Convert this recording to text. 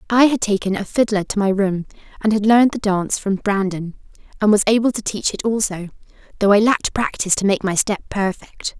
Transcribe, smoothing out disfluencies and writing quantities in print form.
I had taken a fiddler to my room and had learned the dance from Brandon, and was able to teach it also, though I lacked practice to make my step perfect.